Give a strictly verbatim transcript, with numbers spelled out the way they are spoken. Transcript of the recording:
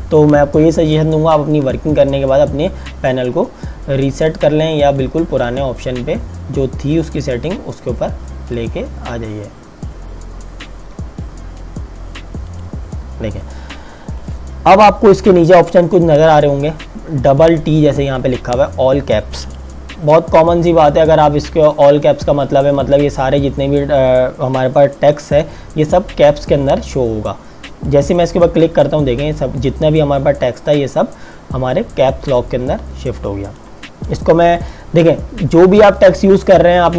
तो मैं आपको ये सजेशन दूंगा, आप अपनी वर्किंग करने के बाद अपने पैनल को रीसेट कर लें या बिल्कुल पुराने ऑप्शन पे जो थी उसकी सेटिंग उसके ऊपर लेके आ जाइए। देखिए अब आपको इसके नीचे ऑप्शन कुछ नज़र आ रहे होंगे, डबल टी जैसे यहाँ पे लिखा हुआ है ऑल कैप्स। बहुत कॉमन सी बात है, अगर आप इसके ऑल कैप्स का मतलब है मतलब ये सारे जितने भी आ, हमारे पास टेक्स्ट है ये सब कैप्स के अंदर शो होगा। जैसे मैं इसके ऊपर क्लिक करता हूँ देखें सब जितना भी हमारे पास टेक्स्ट था ये सब हमारे कैप्स लॉक के अंदर शिफ्ट हो गया। इसको मैं देखें जो भी आप टेक्स्ट यूज़ कर रहे हैं आप